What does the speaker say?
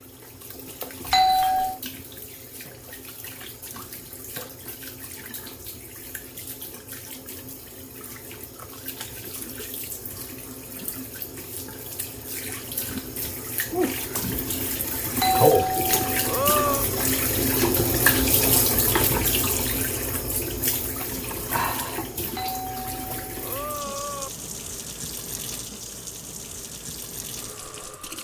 (no speech)